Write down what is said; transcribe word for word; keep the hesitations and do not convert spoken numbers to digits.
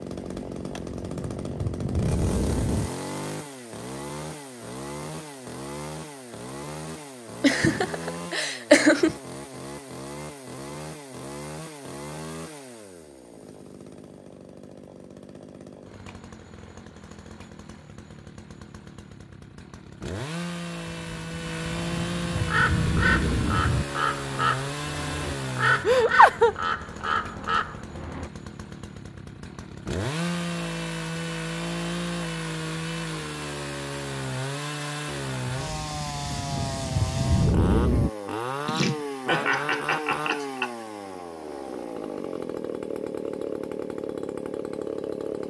(no speech)